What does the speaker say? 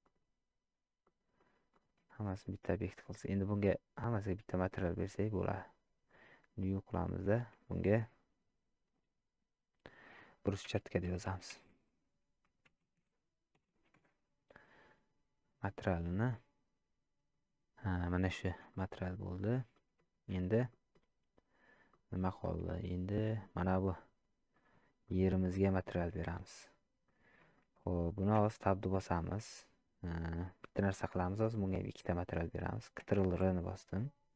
Hammasi bitta obyekt qilsa, endi bunga hammasiga bitta material bersak bo'ladi. New qilamizda, bunga bruschatka deb yozamiz. Materialini mana shu material bo'ldi. Endi nima qoldi? Endi mana bu yerimizga material beramiz. Xo'p, buni hozir tabni bosamiz. Bitta narsa qilamiz, hozir bunga ikkita material beramiz. Ctrl R ni bosdim.